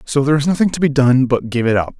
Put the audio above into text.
So there's nothing to be done but give it up.